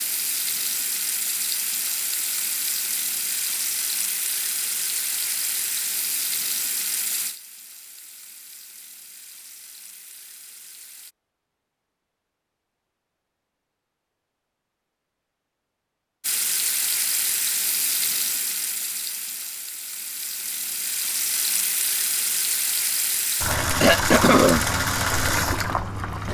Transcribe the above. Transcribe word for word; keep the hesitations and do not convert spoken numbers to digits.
(no speech)